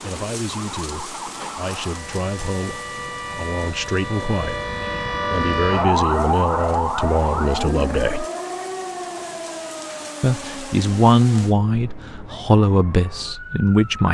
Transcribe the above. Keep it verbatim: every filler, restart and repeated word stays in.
And if I was you two, I should drive home along straight and quiet, and be very busy in the mill all tomorrow, Mister Loveday. Is one wide, hollow abyss in which my